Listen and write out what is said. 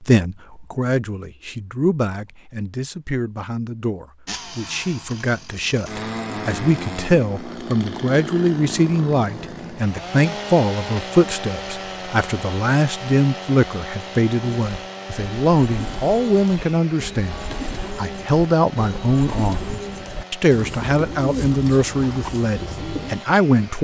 Then, gradually, she drew back and disappeared behind the door, which she forgot to shut, as we could tell from the gradually receding light and the faint fall of her footsteps after the last dim flicker had faded away. With a longing all women can understand, I held out my own arms, upstairs to have it out in the nursery with Letty, and I went